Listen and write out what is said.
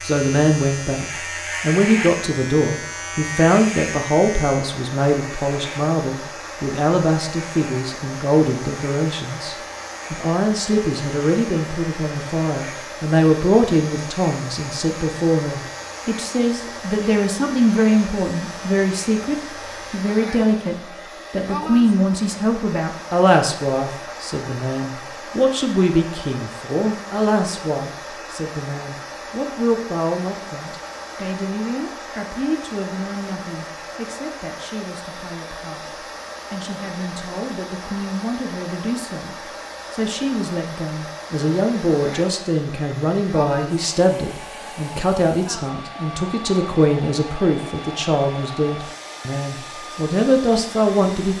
So the man went back, and when he got to the door, he found that the whole palace was made of polished marble, with alabaster figures and golden decorations. The iron slippers had already been put upon the fire, and they were brought in with tongs and set before her. It says that there is something very important, very secret, very delicate, that the Queen wants his help about. Alas, wife, said the man, what should we be king for? Alas, wife, said the man, what wilt thou not grant? Guidolin appeared to have known nothing, except that she was to play a part, and she had been told that the Queen wanted her to do so. So she was let go. As a young boar just then came running by, he stabbed it, and cut out its heart, and took it to the Queen as a proof that the child was dead. Man, whatever dost thou want to be